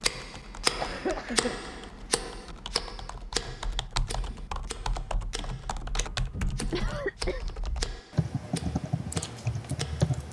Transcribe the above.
(no speech)